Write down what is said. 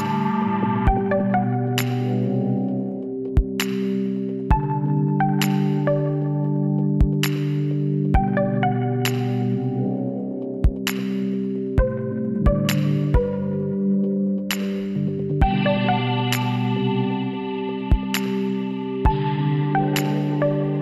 (no speech)